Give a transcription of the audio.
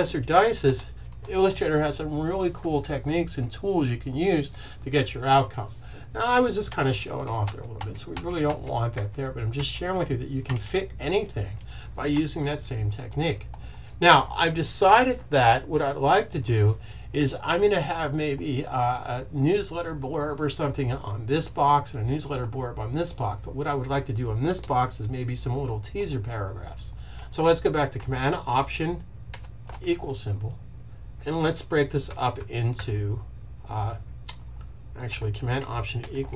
Diocese, Illustrator has some really cool techniques and tools you can use to get your outcome. Now, I was just kind of showing off there a little bit, so we really don't want that there, but I'm just sharing with you that you can fit anything by using that same technique. Now, I've decided that what I'd like to do is I'm going to have maybe a newsletter blurb or something on this box and a newsletter blurb on this box, but what I would like to do on this box is maybe some little teaser paragraphs. So let's go back to Command Option equal symbol, and let's break this up into actually Command Option equal